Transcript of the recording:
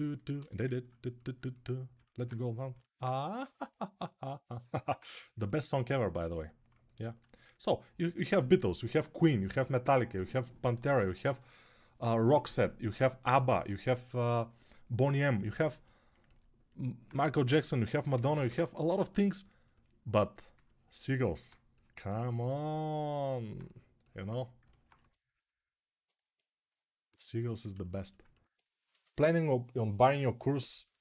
And they did. Let me go on. The best song ever, by the way. Yeah. So you have Beatles, you have Queen, you have Metallica, you have Pantera, you have Roxette, you have ABBA, you have Boney M, you have Michael Jackson, you have Madonna, you have a lot of things, but Seagulls, come on, you know. Seagulls is the best. Planning on buying your course